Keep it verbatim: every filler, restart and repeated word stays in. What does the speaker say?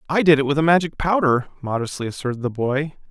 I did it with a magic powder, modestly asserted the boy.